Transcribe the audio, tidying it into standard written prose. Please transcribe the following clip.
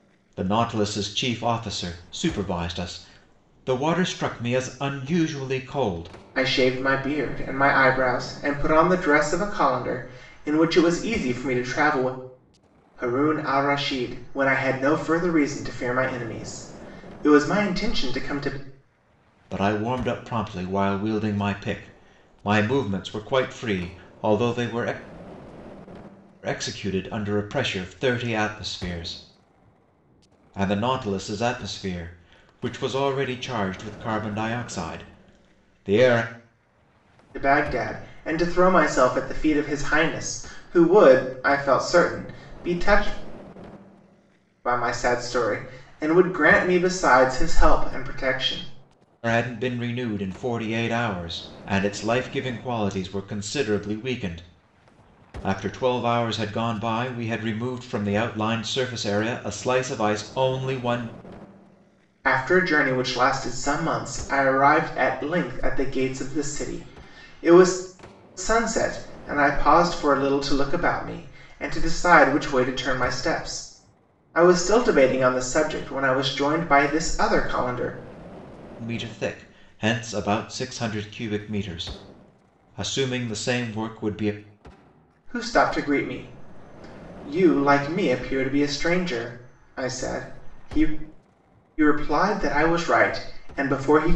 The Nautilus's chief officer supervised us. The water struck me as unusually cold. I shaved my beard and my eyebrows and put on the dress of a colander, in which it was easy for me to travel with Harun al-Rashid when I had no further reason to fear my enemies. It was my intention to come to... But I warmed up promptly while wielding my pick. My movements were quite free, although they were executed under a pressure of 30 atmospheres. And the Nautilus's atmosphere, which was already charged with carbon dioxide. The air... to Baghdad, and to throw myself at the feet of His Highness, who would, I felt certain, be touched by my sad story, and would grant me besides his help and protection. It hadn't been renewed in 48 hours, and its life-giving qualities were considerably weakened. After 12 hours had gone by, we had removed from the outlined surface area a slice of ice only one. After a journey which lasted some months, I arrived at length at the gates of the city. It was sunset, and I paused for a little to look about me, and to decide which way to turn my steps. I was still debating on the subject when I was joined by this other colander. Meter thick, hence about 600 cubic meters. Assuming the same work would be... Who stopped to greet me. You, like me, appear to be a stranger, I said. He replied that I was right, and before he